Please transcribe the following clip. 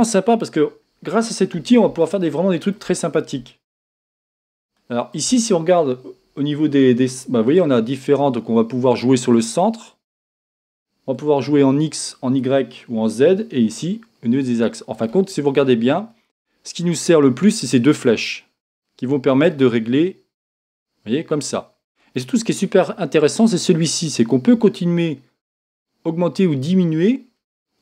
Sympa parce que grâce à cet outil, on va pouvoir faire vraiment des trucs très sympathiques. Alors ici, si on regarde au niveau vous voyez, on a différents, donc on va pouvoir jouer sur le centre. On va pouvoir jouer en X, en Y ou en Z, et ici, au niveau des axes. En fin de compte, si vous regardez bien, ce qui nous sert le plus, c'est ces deux flèches, qui vont permettre de régler, vous voyez, comme ça. Et surtout, ce qui est super intéressant, c'est celui-ci, c'est qu'on peut continuer, augmenter ou diminuer